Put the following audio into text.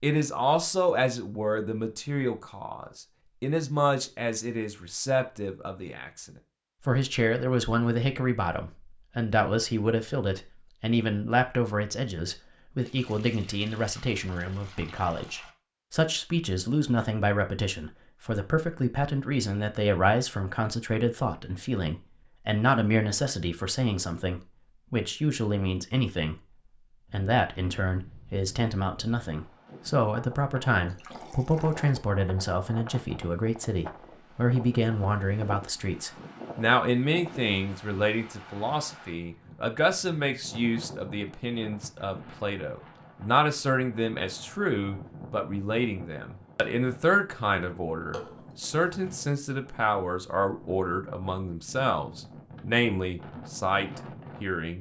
It is also, as it were, the material cause, inasmuch as it is receptive of the accident. For his chair there was one with a hickory bottom, and doubtless he would have filled it, and even lapped over its edges, with equal dignity in the recitation room of big college. Such speeches lose nothing by repetition, for the perfectly patent reason that they arise from concentrated thought and feeling, and not a mere necessity for saying something, which usually means anything, and that, in turn, is tantamount to nothing. So, at the proper time, Popopo transported himself in a jiffy to a great city, where he began wandering about the streets. Now, in many things relating to philosophy, Augustine makes use of the opinions of Plato, not asserting them as true, but relating them. But in the third kind of order, certain sensitive powers are ordered among themselves, namely, sight, hearing,